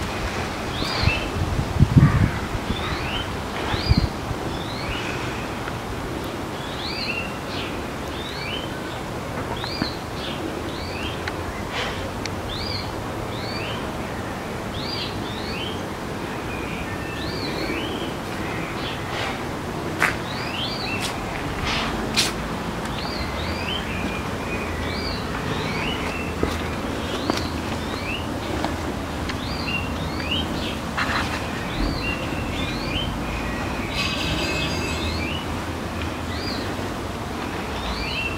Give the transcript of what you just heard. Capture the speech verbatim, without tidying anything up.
(no speech)